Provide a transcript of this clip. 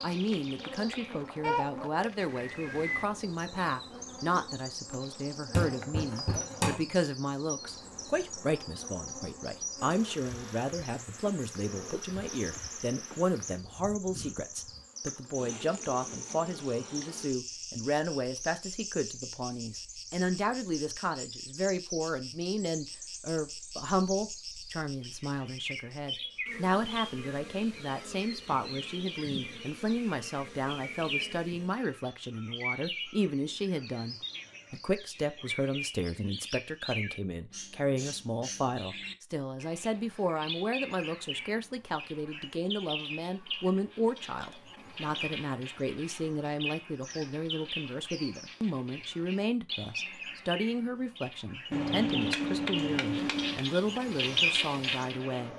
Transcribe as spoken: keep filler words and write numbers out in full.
I mean that the country folk hereabout go out of their way to avoid crossing my path. Not that I suppose they ever heard of Mina, but because of my looks. Quite right, Miss Vaughn, quite right. I'm sure I would rather have the plumber's label put to my ear than one of them horrible secrets. But the boy jumped off and fought his way through the Sioux and ran away as fast as he could to the Pawnees. And undoubtedly this cottage is very poor and mean and, er, humble. Charmian smiled and shook her head. Now it happened that I came to that same spot where she had leaned, and flinging myself down, I fell to studying my reflection in the water, even as she had done. A quick step was heard on the stairs, and Inspector Cutting came in, carrying a small file. Still, as I said before, I am aware that my looks are scarcely calculated to gain the love of man, woman, or child. Not that it matters greatly, seeing that I am likely to hold very little converse with either. For a moment she remained thus, studying her reflection, intent in its crystal mirror, and little by little her song died away.